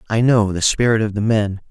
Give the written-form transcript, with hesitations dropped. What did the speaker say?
I know the spirit of the men,